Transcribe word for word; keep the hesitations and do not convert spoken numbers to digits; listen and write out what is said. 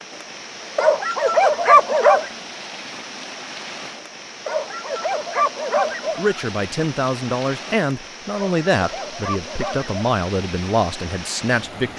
Richer by ten thousand dollars, and not only that, but he had picked up a mile that had been lost and had snatched victory.